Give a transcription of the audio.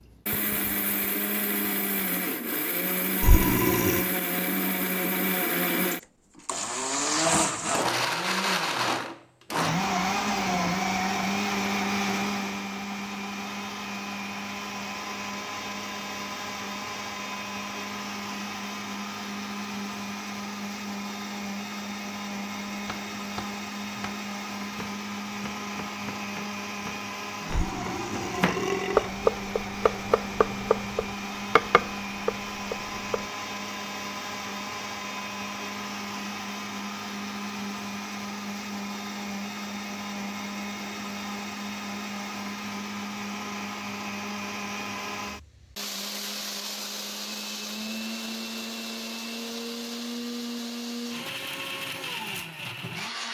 (no speech)